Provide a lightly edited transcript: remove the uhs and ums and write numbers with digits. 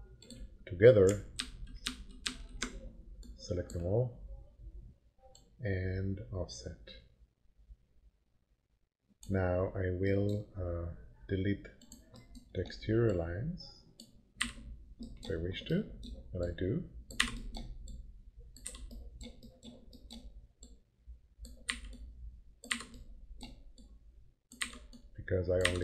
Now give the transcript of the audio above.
together, select them all, and offset. Now I will delete the exterior lines if I wish to, but I do. Because I only